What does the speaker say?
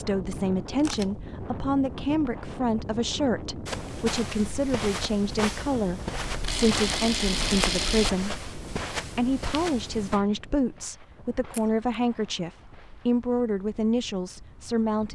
bestowed the same attention upon the cambric front of a shirt, which had considerably changed in color since his entrance into the prison, and he polished his varnished boots with the corner of a handkerchief embroidered with initials surmounted